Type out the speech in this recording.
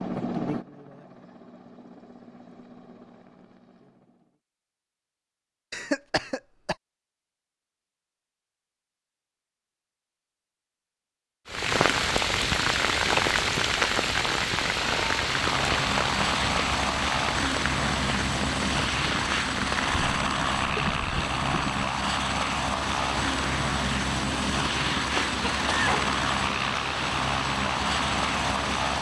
(no speech)